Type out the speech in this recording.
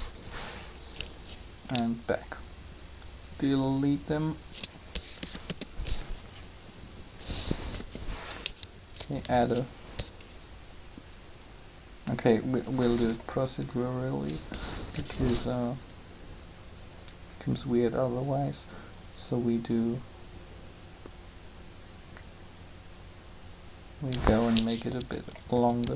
and back. Delete them. Okay, add a. Okay, we'll do it procedurally because it becomes weird otherwise. So we go and make it a bit longer.